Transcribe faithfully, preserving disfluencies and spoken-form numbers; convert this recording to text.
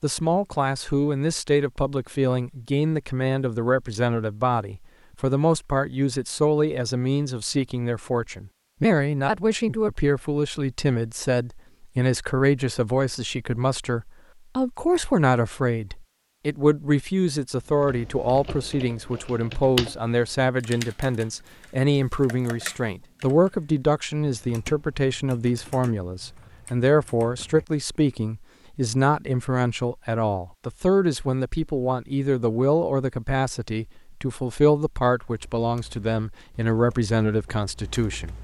The small class who, in this state of public feeling, gain the command of the representative body, for the most part use it solely as a means of seeking their fortune. Mary, not wishing to appear foolishly timid, said, in as courageous a voice as she could muster, "Of course we're not afraid." It would refuse its authority to all proceedings which would impose on their savage independence any improving restraint. The work of deduction is the interpretation of these formulas, and therefore, strictly speaking, is not inferential at all. The third is when the people want either the will or the capacity to fulfill the part which belongs to them in a representative constitution.